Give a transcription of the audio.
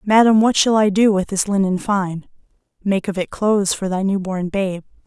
Madam, what shall I do with this linen fine? Make of it clothes for thy newborn babe.